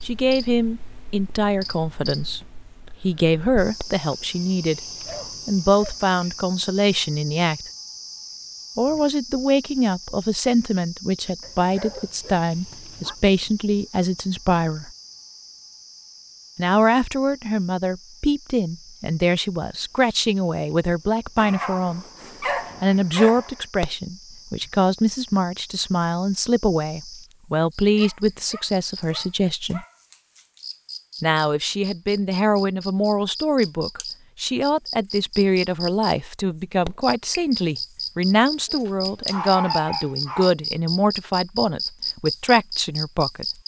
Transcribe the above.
She gave him entire confidence. He gave her the help she needed, and both found consolation in the act. Or was it the waking up of a sentiment which had bided its time as patiently as its inspirer? An hour afterward, her mother peeped in, and there she was, scratching away with her black pinafore on, and an absorbed expression which caused Mrs. March to smile and slip away, well pleased with the success of her suggestion. Now, if she had been the heroine of a moral storybook, she ought at this period of her life to have become quite saintly, renounced the world and gone about doing good in a mortified bonnet, with tracts in her pocket,